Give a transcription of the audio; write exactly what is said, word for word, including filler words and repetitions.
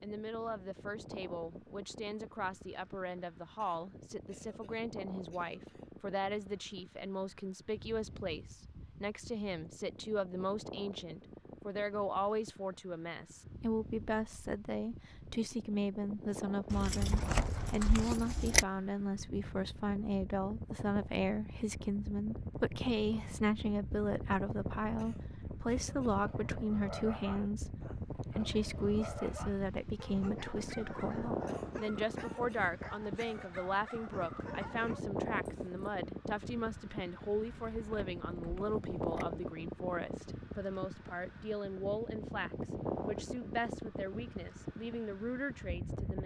In the middle of the first table, which stands across the upper end of the hall, sit the Syphogrant and his wife, for that is the chief and most conspicuous place. Next to him sit two of the most ancient, for there go always for to a mess. It will be best, said they, to seek Mabon, the son of Modron, and he will not be found unless we first find Eadel, the son of Aer, his kinsman. But Kay, snatching a billet out of the pile, placed the log between her two hands, and she squeezed it so that it became a twisted coil. Then just before dark, on the bank of the Laughing Brook, I found some tracks in the mud. Tufty must depend wholly for his living on the little people of the Green Forest, for the most part deal in wool and flax, which suit best with their weakness, leaving the ruder trades to the men.